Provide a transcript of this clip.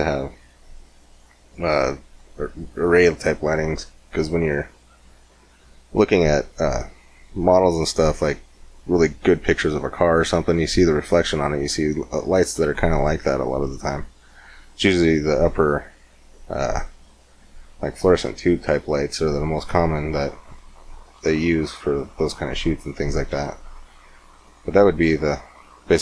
to have array type lightings, because when you're looking at models and stuff, like really good pictures of a car or something, you see the reflection on it, you see lights that are kind of like that a lot of the time. It's usually the upper like fluorescent tube type lights are the most common that they use for those kind of shoots and things like that. But that would be the